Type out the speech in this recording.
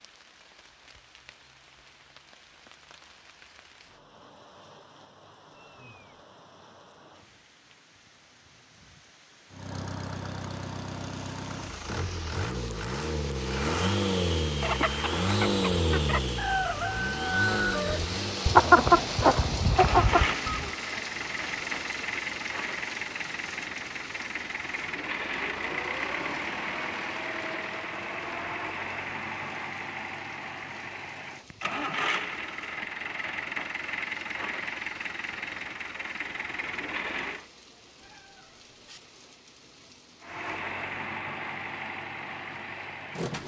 (no speech)